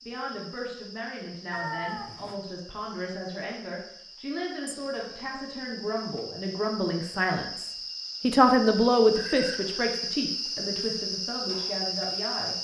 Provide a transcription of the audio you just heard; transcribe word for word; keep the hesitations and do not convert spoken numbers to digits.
Beyond a burst of merriment now and then, almost as ponderous as her anger, she lived in a sort of taciturn grumble and a grumbling silence. He taught him the blow with the fist which breaks the teeth, and the twist of the thumb which gathers up the eye.